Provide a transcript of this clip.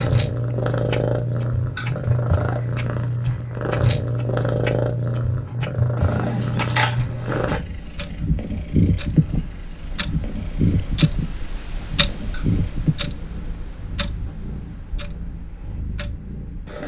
(no speech)